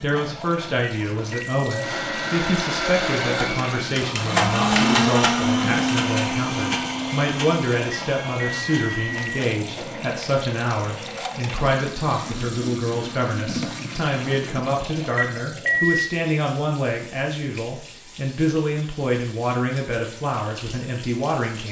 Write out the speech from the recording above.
Darrow's first idea was that Owen, if he suspected that the conversation was not the result of an accidental encounter, might wonder at his stepmother's suitor being engaged, at such an hour, in private talk with her little girl's governess. We had come up to the gardener, who was standing on one leg, as usual, and busily employed in watering a bed of flowers with an empty watering can.